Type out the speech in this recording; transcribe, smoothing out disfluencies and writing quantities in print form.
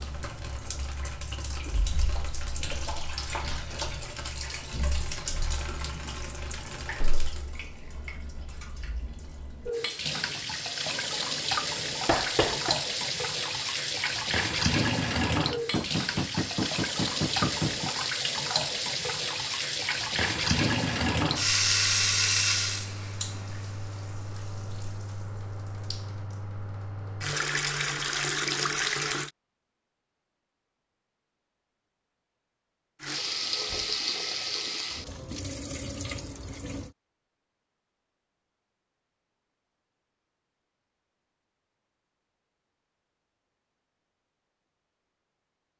(no speech)